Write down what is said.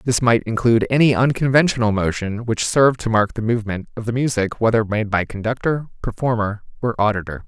This might include any unconventional motion which served to mark the movement of the music, whether made by conductor, performer, or auditor.